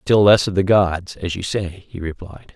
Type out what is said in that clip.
"Still less of the gods, as you say," he replied.